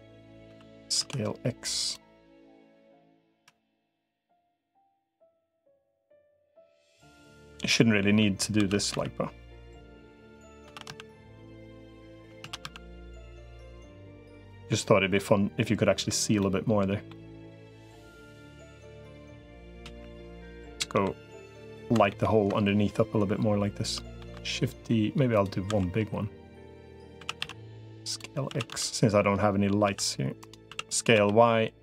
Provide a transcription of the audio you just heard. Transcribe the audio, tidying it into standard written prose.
scale X. You shouldn't really need to do this, Lipa. Just thought it'd be fun if you could actually seal a bit more there. Let's go light the hole underneath up a little bit more like this. Shift D, maybe I'll do one big one. Scale X, since I don't have any lights here. Scale Y,